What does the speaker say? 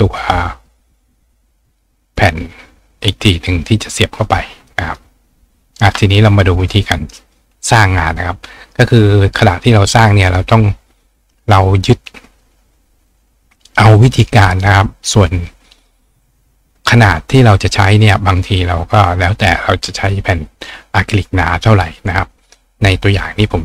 ตัวแผ่นอีกทีหนึ่งที่จะเสียบเข้าไปนะครับทีนี้เรามาดูวิธีการสร้างงานนะครับก็คือขณะที่เราสร้างเนี่ยเรายึดเอาวิธีการนะครับส่วนขนาดที่เราจะใช้เนี่ยบางทีเราก็แล้วแต่เราจะใช้แผ่นอะคริลิกหนาเท่าไหร่นะครับในตัวอย่างนี้ผม